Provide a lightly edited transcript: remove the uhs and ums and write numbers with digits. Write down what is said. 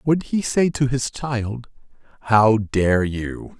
would he say to his child, "How dare you?"